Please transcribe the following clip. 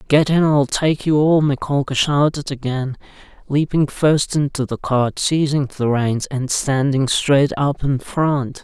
Get in, I'll take you all, Mikolka shouted again, leaping first into the cart, seizing the reins and standing straight up in front.